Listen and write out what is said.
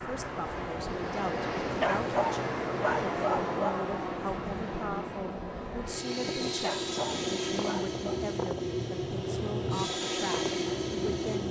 first buffaloes, no doubt, without question, but then the motive, however powerful, would soon have been checked. The dream would inevitably have been thrown off the track. It would then